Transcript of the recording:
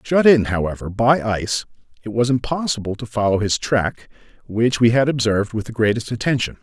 Shut in, however, by ice, it was impossible to follow his track, which we had observed with the greatest attention.